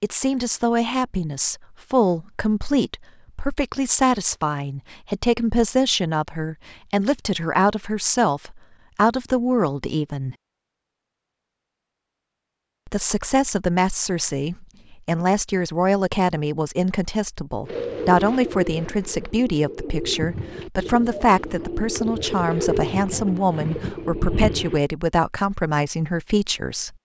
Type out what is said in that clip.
It seemed as though a happiness, full, complete, perfectly satisfying, had taken possession of her and lifted her out of herself, out of the world even. The success of The Masked Circe in last year's Royal Academy was incontestable, not only for the intrinsic beauty of the picture, but from the fact that the personal charms of a handsome woman were perpetuated without compromising her features.